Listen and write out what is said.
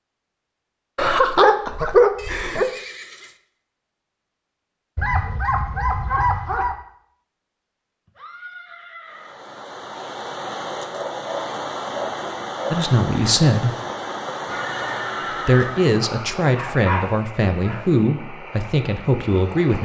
That is not what you said. There is a tried friend of our family who, I think and hope you will agree with